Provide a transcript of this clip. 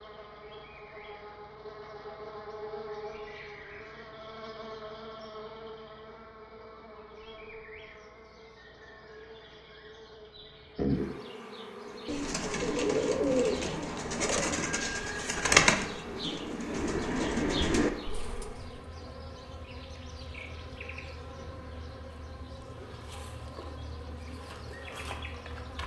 (no speech)